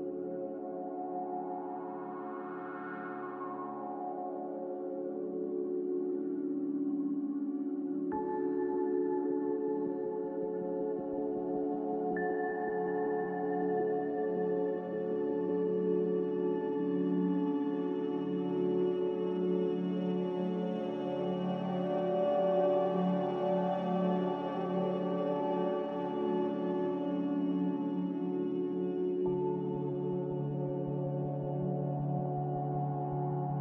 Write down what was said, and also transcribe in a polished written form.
(no speech)